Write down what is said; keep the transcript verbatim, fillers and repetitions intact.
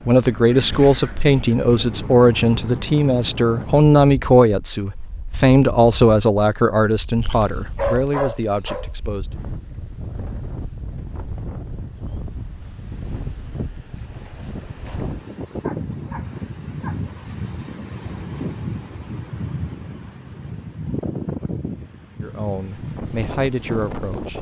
One of the greatest schools of painting owes its origin to the tea master Honnami Koyatsu, famed also as a lacquer artist and potter. Rarely was the object exposed. Your own may hide at your approach.